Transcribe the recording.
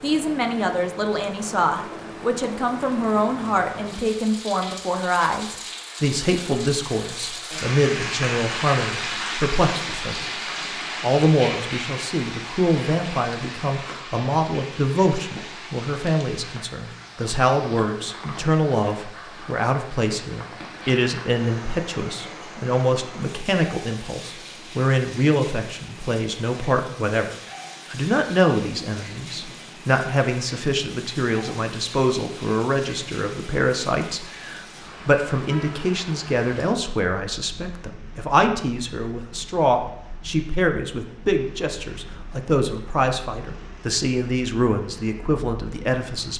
These and many others little Annie saw, which had come from her own heart and taken form before her eyes. These hateful discords, amid the general harmony, perplexed us. All the more as we shall see the cruel vampire become a model of devotion where her family is concerned. Those hallowed words, eternal love, were out of place here. It is an impetuous and almost mechanical impulse, wherein real affection plays no part whatever. I do not know these entities, not having sufficient materials at my disposal for a register of the parasites, but from indications gathered elsewhere I suspect them. If I tease her with a straw, she parries with big gestures like those of a prize fighter. The sea in these ruins, the equivalent of the edifices